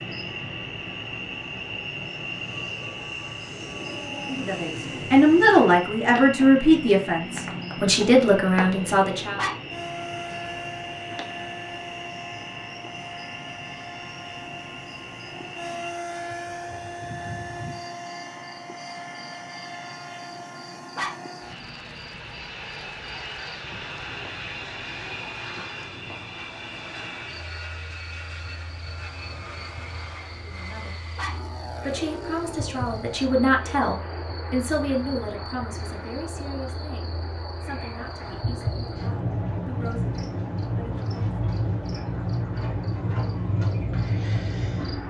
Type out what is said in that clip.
and am little likely ever to repeat the offense. When she did look around and saw the child, but she had promised Estralla that she would not tell, and Sylvia knew that a promise was a very serious thing, something not to be easily forgotten.